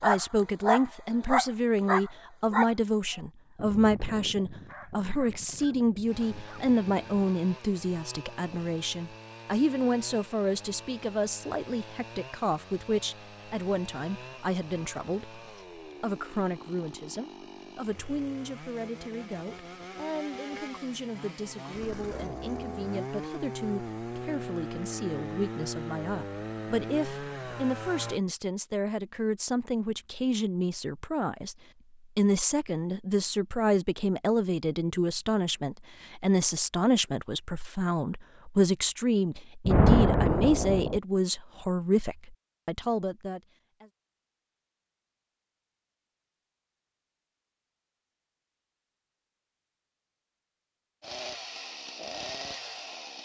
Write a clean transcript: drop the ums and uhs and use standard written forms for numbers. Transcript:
I spoke at length and perseveringly of my devotion, of my passion, of her exceeding beauty, and of my own enthusiastic admiration. I even went so far as to speak of a slightly hectic cough with which, at one time, I had been troubled, of a chronic rheumatism, of a twinge of hereditary gout, and, in conclusion, of the disagreeable and inconvenient but hitherto carefully concealed weakness of my eye. But if, in the first instance, there had occurred something which occasioned me surprise, in the second this surprise became elevated into astonishment, and this astonishment was profound, was extreme, indeed, I may say it was horrific. I Talbot that